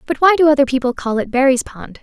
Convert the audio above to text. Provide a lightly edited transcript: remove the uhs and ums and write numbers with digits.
But why do other people call it Barry's Pond?